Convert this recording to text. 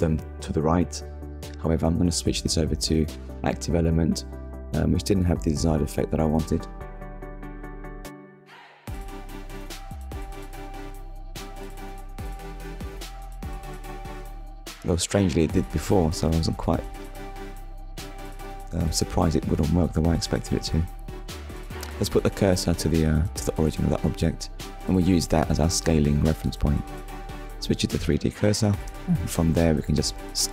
them to the right. However, I'm going to switch this over to active element, which didn't have the desired effect that I wanted. Well, strangely it did before, so I wasn't quite surprised it wouldn't work the way I expected it to. Let's put the cursor to the origin of that object, and we'll use that as our scaling reference point. Switch it to 3D cursor, and from there we can just